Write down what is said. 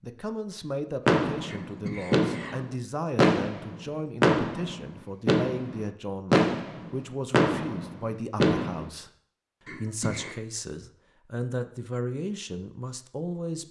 The Commons made application to the Lords and desired them to join in a petition for delaying the adjournment, which was refused by the upper house. In such cases, and that the variation must always